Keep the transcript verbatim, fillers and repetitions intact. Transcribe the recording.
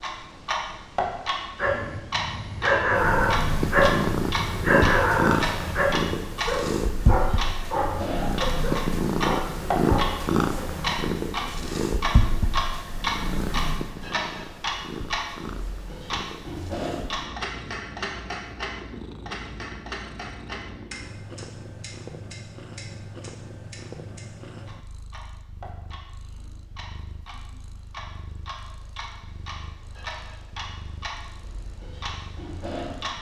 (no speech)